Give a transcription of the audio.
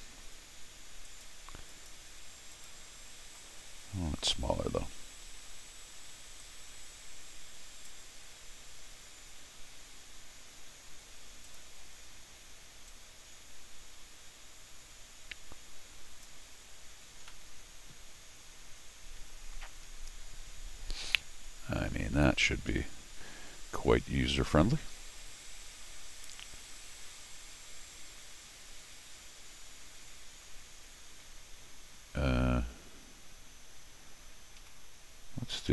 Oh, it's smaller though. I mean, that should be quite user-friendly.